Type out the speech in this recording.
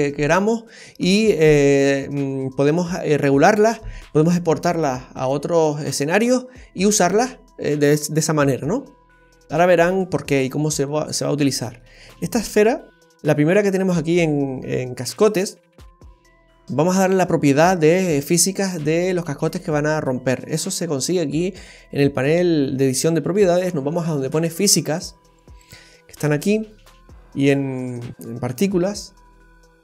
queramos y podemos regularlas, podemos exportarlas a otros escenarios y usarlas de esa manera, ¿no? Ahora verán por qué y cómo se va a utilizar. Esta esfera, la primera que tenemos aquí en cascotes, vamos a darle la propiedad de físicas de los cascotes que van a romper. Eso se consigue aquí en el panel de edición de propiedades. Nos vamos a donde pone físicas, que están aquí, y en partículas